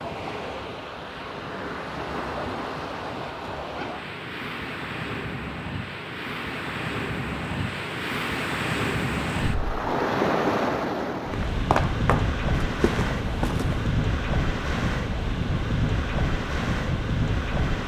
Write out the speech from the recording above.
(no speech)